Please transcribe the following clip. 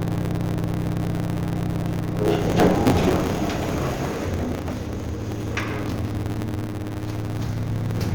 (no speech)